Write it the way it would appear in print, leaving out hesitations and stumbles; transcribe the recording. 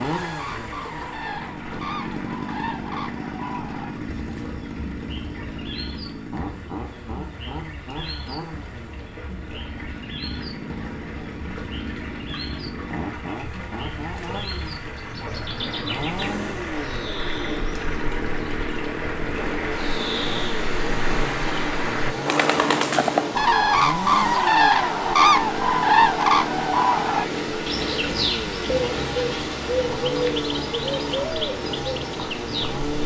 (no speech)